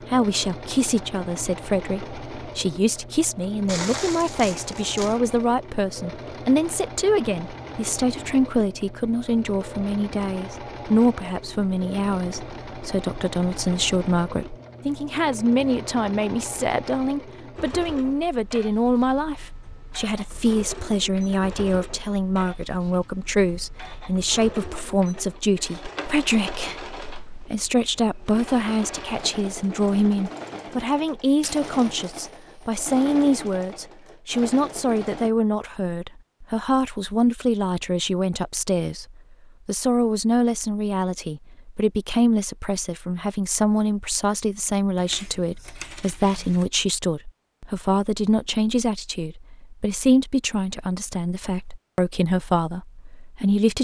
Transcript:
"How we shall kiss each other," said Frederick. She used to kiss me and then look in my face to be sure I was the right person, and then set to again. This state of tranquillity could not endure for many days, nor perhaps for many hours, so Dr. Donaldson assured Margaret. "Thinking has many a time made me sad, darling, but doing never did in all my life." She had a fierce pleasure in the idea of telling Margaret unwelcome truths in the shape of performance of duty. "Frederick!" and stretched out both her hands to catch his and draw him in. But having eased her conscience by saying these words, she was not sorry that they were not heard. Her heart was wonderfully lighter as she went upstairs. The sorrow was no less in reality, but it became less oppressive from having someone in precisely the same relation to it as that in which she stood. Her father did not change his attitude, but he seemed to be trying to understand the fact. Broke in her father, and he lifted